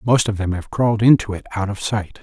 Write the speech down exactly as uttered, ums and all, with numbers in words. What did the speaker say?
Most of them have crawled into it out of sight.